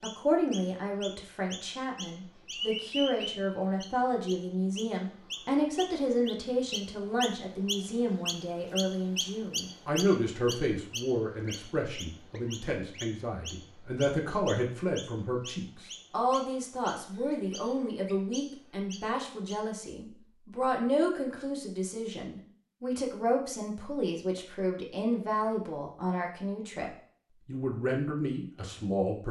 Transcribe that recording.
Accordingly, I wrote to Frank Chapman, the curator of ornithology of the museum, and accepted his invitation to lunch at the museum one day early in June. I noticed her face wore an expression of intense anxiety, and that the color had fled from her cheeks. All these thoughts, worthy only of a weak and bashful jealousy, brought no conclusive decision. We took ropes and pulleys which proved invaluable on our canoe trip. You would render me a small